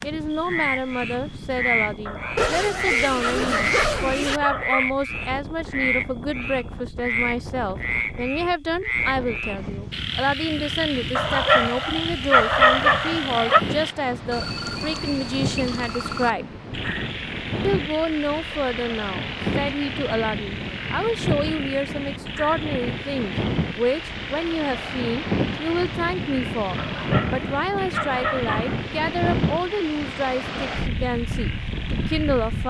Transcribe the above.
"It is no matter, mother," said Aladdin. "Let us sit down and eat, for you have almost as much need of a good breakfast as myself. When we have done, I will tell you." Aladdin descended the steps and, opening the door, found the 3 halls just as the African magician had described. "We will go no further now," said he to Aladdin. "I will show you here some extraordinary things, which, when you have seen, you will thank me for. But while I strike a light, gather up all the loose dry sticks you can see, to kindle a fire.